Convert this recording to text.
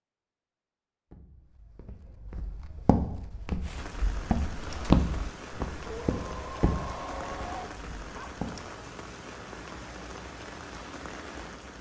(no speech)